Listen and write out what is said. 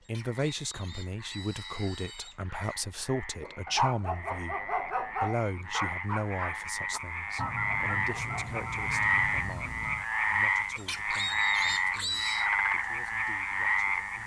In vivacious company she would have called it, and perhaps have thought it, a charming view. Alone she had no eye for such things, an indifferent characteristic of her mind, and not at all dependent upon its mood, which was indeed wretched and